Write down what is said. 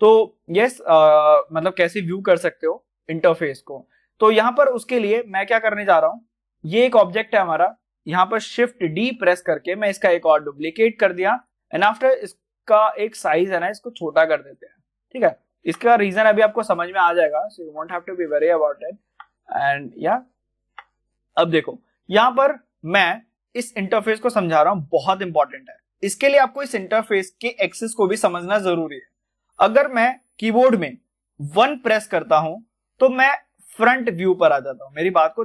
तो यस मतलब कैसे व्यू कर सकते हो इंटरफेस को। तो यहाँ पर उसके लिए मैं क्या करने जा रहा हूँ, ये एक ऑब्जेक्ट है हमारा, यहाँ पर शिफ्ट डी प्रेस करके मैं इसका एक और डुप्लीकेट कर दिया एंड आफ्टर इसका एक साइज है ना इसको छोटा कर देते हैं, ठीक है। इसका रीजन अभी आपको समझ में आ जाएगा, so you won't have to be very about it and या अब देखो यहाँ पर मैं इस इंटरफेस को समझा रहा हूँ, बहुत इंपॉर्टेंट है। इसके लिए आपको इस इंटरफेस के एक्सेस को भी समझना जरूरी है। अगर मैं कीबोर्ड में 1 प्रेस करता हूं तो मैं फ्रंट व्यू पर आ जाता हूं, मेरी बात को